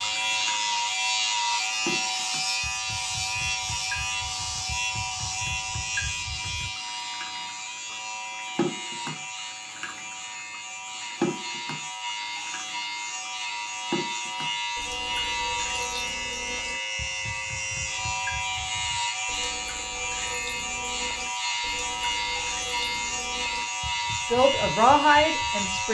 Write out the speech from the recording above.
Build a rawhide and spring